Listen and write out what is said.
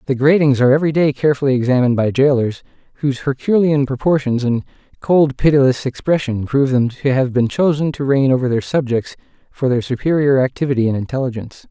The gratings are every day carefully examined by jailers, whose Herculean proportions and cold, pitiless expression prove them to have been chosen to reign over their subjects for their superior activity and intelligence.